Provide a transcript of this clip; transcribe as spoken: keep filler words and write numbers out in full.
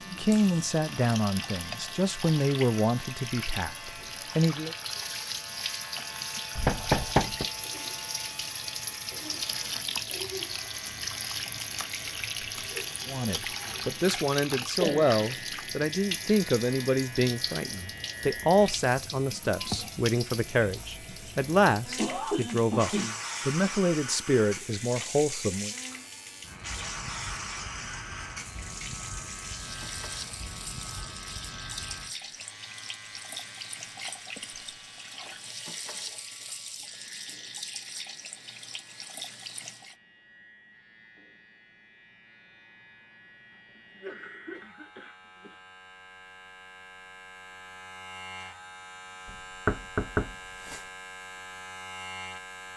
He came and sat down on things just when they were wanted to be packed, and he looked. Wanted. But this one ended so well that I didn't think of anybody's being frightened. They all sat on the steps, waiting for the carriage. At last, it drove up. The methylated spirit is more wholesome when...